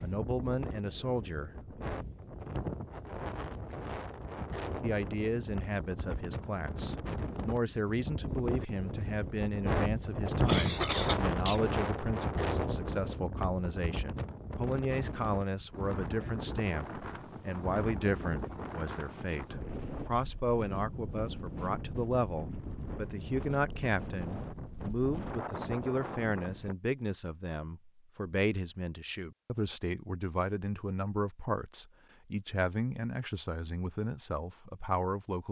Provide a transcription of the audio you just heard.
a nobleman and a soldier, the ideas and habits of his class. Nor is there reason to believe him to have been in advance of his time in a knowledge of the principles of successful colonization. Coligny's colonists were of a different stamp, and widely different was their fate. Crossbow and arquebus were brought to the level, but the Huguenot captain, moved with the singular fairness and bigness of them, forbade his men to shoot. The other state were divided into a number of parts, each having and exercising within itself a power of local